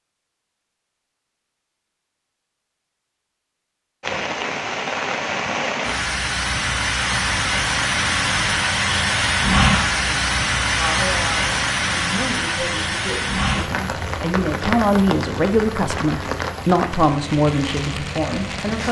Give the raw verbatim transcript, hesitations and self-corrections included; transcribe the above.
And you may count on me as a regular customer, not promise more than should be performed, and